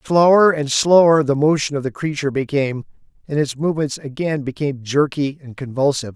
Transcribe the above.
Slower and slower the motion of the creature became, and its movements again became jerky and convulsive.